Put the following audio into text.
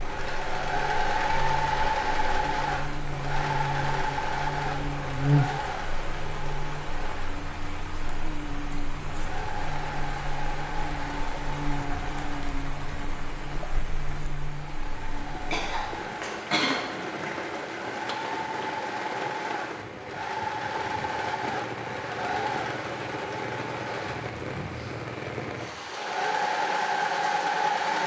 (no speech)